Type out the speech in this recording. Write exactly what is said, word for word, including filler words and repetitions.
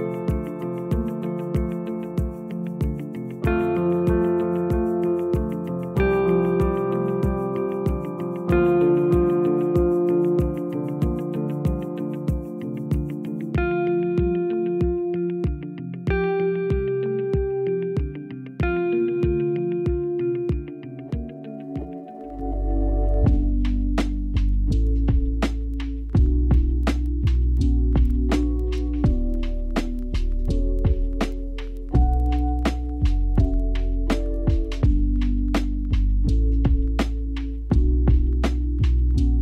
(no speech)